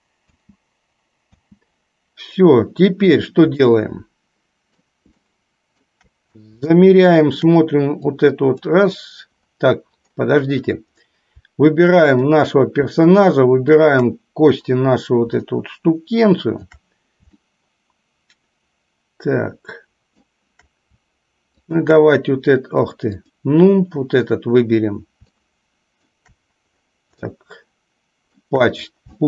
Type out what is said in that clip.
Все, теперь что делаем? Замеряем, смотрим вот это вот раз. Так, подождите. Выбираем нашего персонажа, выбираем кости нашу вот эту вот штукенцию. Так. Ну давайте вот это, ох ты, нумб вот этот выберем. Так, патч.